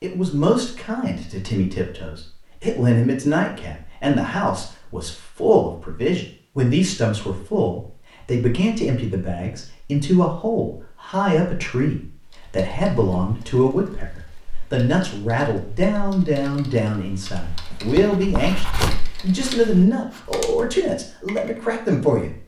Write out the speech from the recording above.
It was most kind to Timmy Tiptoes. It lent him its nightcap, and the house was full of provision. When these stumps were full, they began to empty the bags into a hole high up a tree that had belonged to a woodpecker. The nuts rattled down, down, down inside. We'll be anxious. Just another nut or 2 nuts. Let me crack them for you.